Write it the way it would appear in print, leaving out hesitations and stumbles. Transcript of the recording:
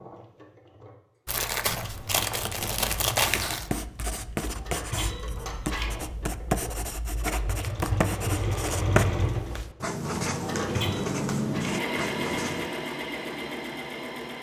(no speech)